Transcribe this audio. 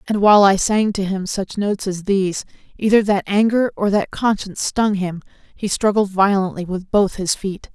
And while I sang to him such notes as these, either that anger or that conscience stung him, he struggled violently with both his feet.